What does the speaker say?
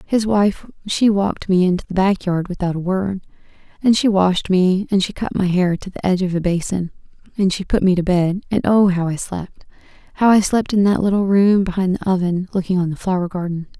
His wife, she walked me into the backyard without a word. Then she washed me, and she cut my hair to the edge of a basin, and she put me to bed, and oh, how I slept. How I slept in that little room behind the oven, looking on the flower garden.